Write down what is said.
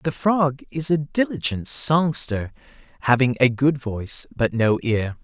The frog is a diligent songster, having a good voice but no ear.